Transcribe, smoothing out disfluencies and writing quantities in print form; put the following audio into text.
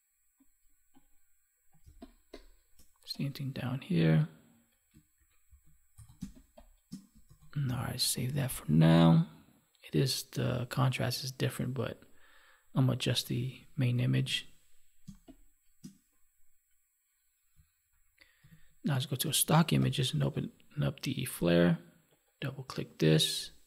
Same thing down here. Alright, save that for now. It is, the contrast is different, but I'm gonna adjust the main image. Now let's go to stock images and open up the flare. Double click this,